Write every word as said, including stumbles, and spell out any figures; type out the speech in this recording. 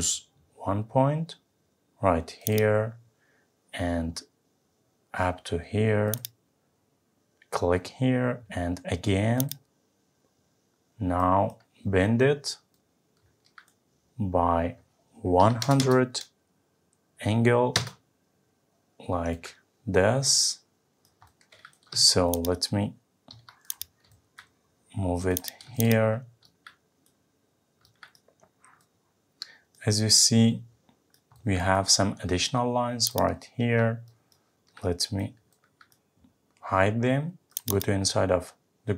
one point right here and up to here, click here and again. Now bend it by one hundred angle like this. So let me move it here. As you see, we have some additional lines right here. Let me hide them. Go to inside of the